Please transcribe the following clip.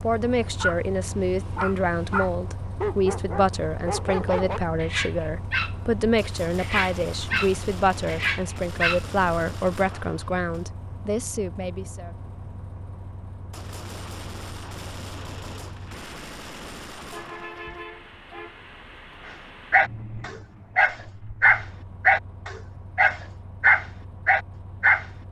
Pour the mixture in a smooth and round mold, greased with butter and sprinkled with powdered sugar. Put the mixture in a pie dish, greased with butter and sprinkled with flour or breadcrumbs ground. This soup may be served.